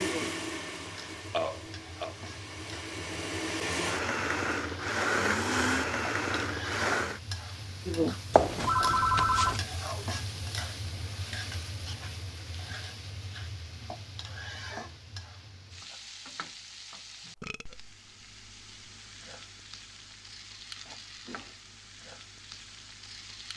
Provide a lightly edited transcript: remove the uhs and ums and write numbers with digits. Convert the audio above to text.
(no speech)